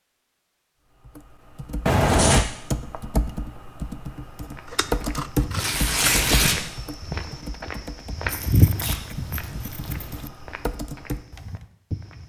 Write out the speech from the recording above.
(no speech)